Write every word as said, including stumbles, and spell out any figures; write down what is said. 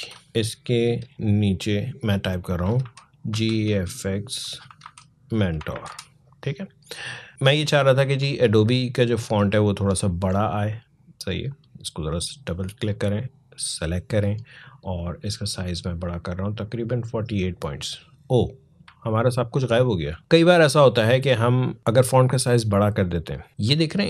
इसके नीचे मैं टाइप कर रहा हूँ जी एफ एक्स मेंटोर। ठीक है, मैं ये चाह रहा था कि जी एडोबी का जो फॉन्ट है वो थोड़ा सा बड़ा आए। सही है, इसको ज़रा डबल क्लिक करें, सेलेक्ट करें और इसका साइज़ मैं बड़ा कर रहा हूँ तकरीबन अड़तालीस पॉइंट्स। ओ, हमारा सब कुछ गायब हो गया। कई बार ऐसा होता है कि हम अगर फ़ॉन्ट का साइज़ बड़ा कर देते हैं, ये देख रहे हैं